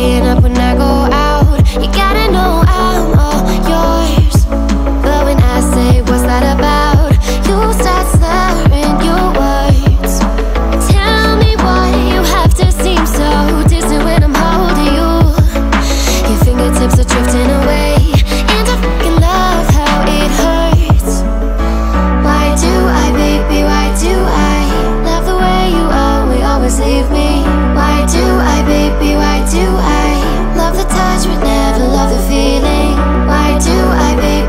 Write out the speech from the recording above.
Getting up when I go out, you gotta know I'm all yours. But when I say what's that about, you start slurring your words. Tell me why you have to seem so distant when I'm holding you. Your fingertips are drifting away, and I fucking love how it hurts. Why do I, baby, why do I love the way you always leave me? Why do I, baby, why do I love the touch but never love the feeling? Why do I, baby?